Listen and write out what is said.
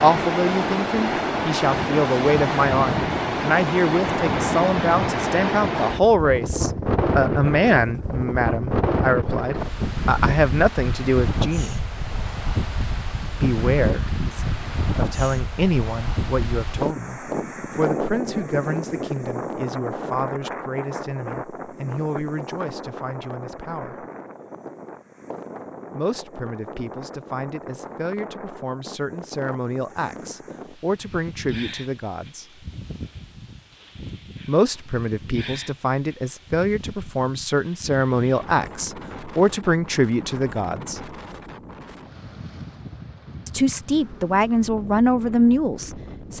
Awful though you think him, he shall feel the weight of my arm, and I herewith take a solemn vow to stamp out the whole race." "A man, madam," I replied. "I have nothing to do with genii." "Beware," he said, "of telling anyone what you have told me, for the prince who governs the kingdom is your father's greatest enemy, and he will be rejoiced to find you in his power." Most primitive peoples defined it as failure to perform certain ceremonial acts or to bring tribute to the gods. Most primitive peoples defined it as failure to perform certain ceremonial acts or to bring tribute to the gods. "It's too steep. The wagons will run over the mules,"